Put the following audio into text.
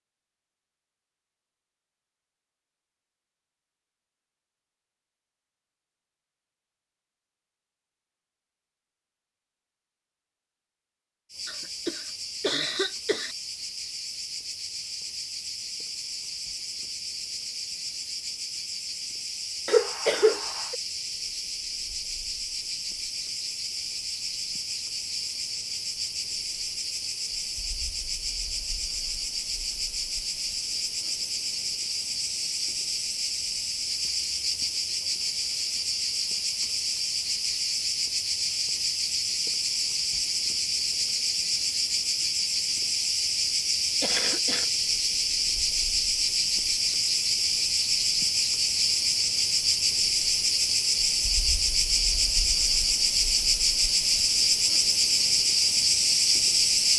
(no speech)